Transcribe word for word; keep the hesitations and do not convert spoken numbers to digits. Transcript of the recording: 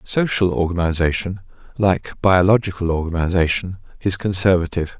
Social organization, like biological organization, is conservative.